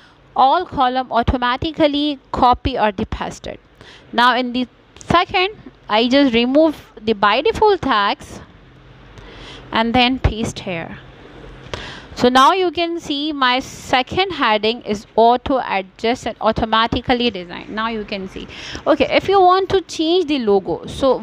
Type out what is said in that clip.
all column automatically copy or the pasted. Now in the second, I just remove the by default tags and then paste here. So now you can see my second heading is auto adjust and automatically designed. Now you can see. Okay, if you want to change the logo, so